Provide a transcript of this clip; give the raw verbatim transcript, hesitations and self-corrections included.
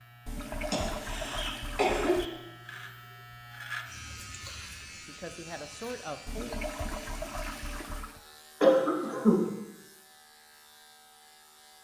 Because he had a sort of holy